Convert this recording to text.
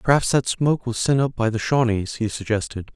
Perhaps that smoke was sent up by the Shawnees, he suggested.